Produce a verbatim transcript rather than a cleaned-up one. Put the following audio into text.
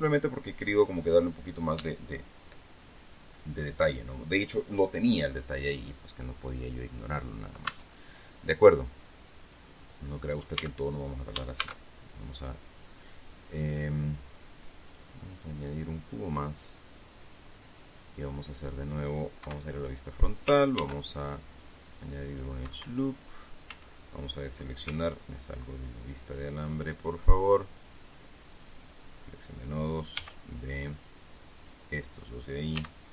simplemente porque he querido como que darle un poquito más de, de, de detalle, ¿no? De hecho, lo tenía el detalle ahí, pues que no podía yo ignorarlo nada más. De acuerdo. No crea usted que en todo no vamos a arreglar así. Vamos a, eh, vamos a añadir un cubo más. Y vamos a hacer de nuevo, vamos a ir a la vista frontal, vamos a añadir un edge loop. Vamos a deseleccionar, me salgo de la vista de alambre, por favor. Selección de nodos de estos dos de ahí,